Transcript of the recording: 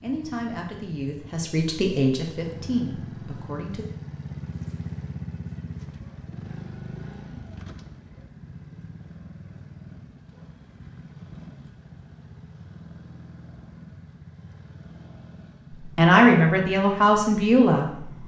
any time after the youth has reached the age of 15, according to And I remember the yellow house in Beulah.